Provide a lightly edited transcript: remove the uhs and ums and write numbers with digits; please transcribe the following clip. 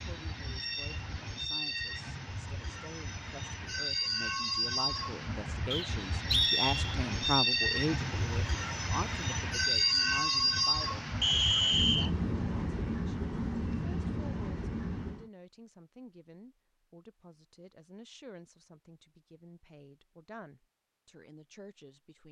reportedly destroyed by scientists instead of staying crushed to the Earth and making geological investigations to ascertain the probable age of the Earth ought to look at the date in the margin of the Bible. First 4 words denoting something given or deposited as an assurance of something to be given, paid, or done. In the churches between